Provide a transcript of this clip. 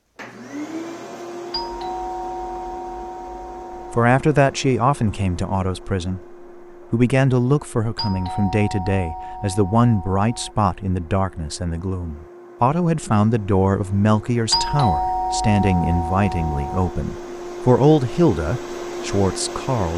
For after that she often came to Otto's prison, who began to look for her coming from day to day as the one bright spot in the darkness and the gloom. Otto had found the door of Melchior's tower standing invitingly open, for old Hilda, Schwartz Karl